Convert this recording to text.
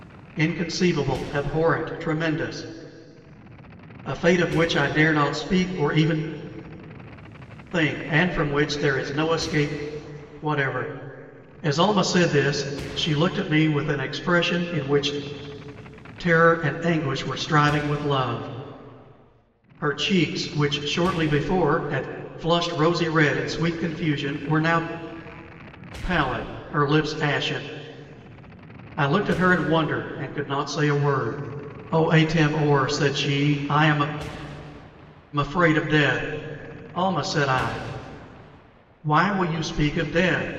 inconceivable, abhorrent, tremendous, a fate of which I dare not speak or even think, and from which there is no escape whatever. As Alma said this, she looked at me with an expression in which terror and anguish were striving with love. Her cheeks, which shortly before had flushed rosy red in sweet confusion, were now pallid, her lips ashen. I looked at her in wonder and could not say a word. "Oh, Atem Or," said she, "I am afraid of death." "Alma," said I, "why will you speak of death?